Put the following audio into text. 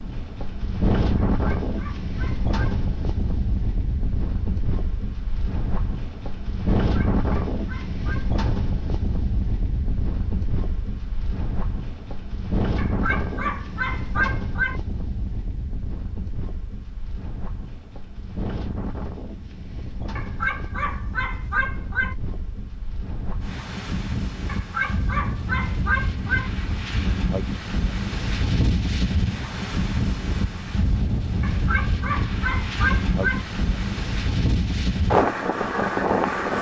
(no speech)